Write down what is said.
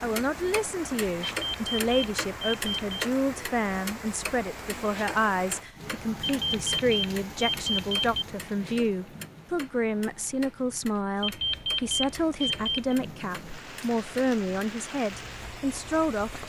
I will not listen to you." And her ladyship opened her jewelled fan and spread it before her eyes to completely screen the objectionable doctor from view. With a grim, cynical smile, he settled his academic cap more firmly on his head and strolled off